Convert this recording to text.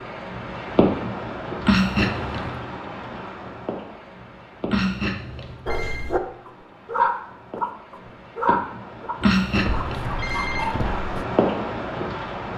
(no speech)